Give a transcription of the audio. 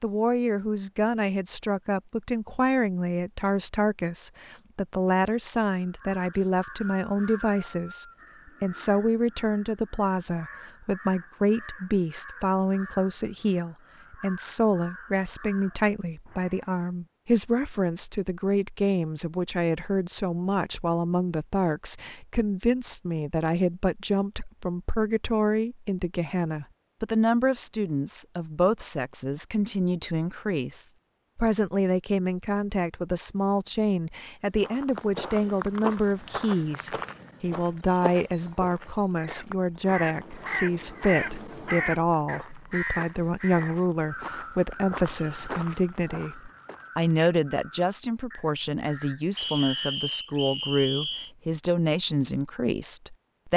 The warrior whose gun I had struck up looked inquiringly at Tarstarchus, but the latter signed that I be left to my own devices, and so we returned to the plaza, with my great beast following close at heel, and Sola grasping me tightly by the arm. His reference to the great games of which I had heard so much while among the Tharks convinced me that I had but jumped from purgatory into Gehenna. But the number of students of both sexes continued to increase. Presently they came in contact with a small chain, at the end of which dangled a number of keys. He will die as Barcomus, your Judak, sees fit, if at all, replied the young ruler, with emphasis and dignity. I noted that just in proportion as the usefulness of the school grew, his donations increased.